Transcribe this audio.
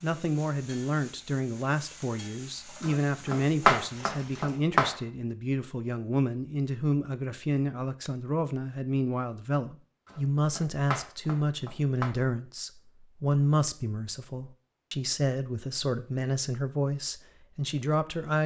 Nothing more had been learnt during the last 4 years, even after many persons had become interested in the beautiful young woman into whom Agrafena Alexandrovna had meanwhile developed. "You mustn't ask too much of human endurance. One must be merciful," she said with a sort of menace in her voice, and she dropped her eyes